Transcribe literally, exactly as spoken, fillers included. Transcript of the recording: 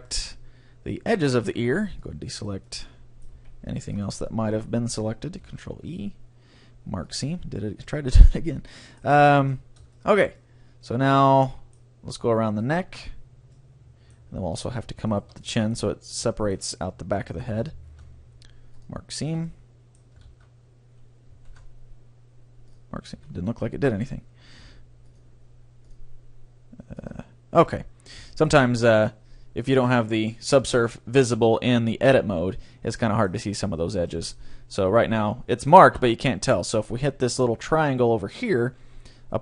the edges of the ear. Go ahead and deselect anything else that might have been selected. Control E. Mark C. Did it? Try to do it again. Um, okay. So now let's go around the neck. And then we'll also have to come up the chin so it separates out the back of the head. Mark seam. Mark seam. Didn't look like it did anything. Uh, okay. Sometimes uh, if you don't have the subsurf visible in the edit mode, it's kind of hard to see some of those edges. So right now it's marked, but you can't tell. So if we hit this little triangle over here,